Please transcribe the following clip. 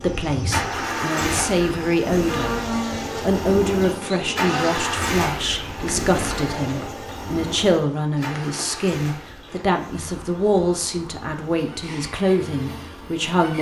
the place an unsavoury odour. An odour of freshly washed flesh disgusted him, and a chill ran over his skin. The dampness of the walls seemed to add weight to his clothing, which hung